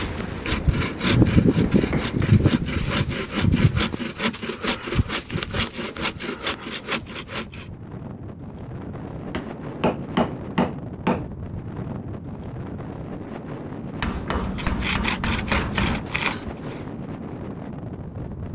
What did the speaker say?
(no speech)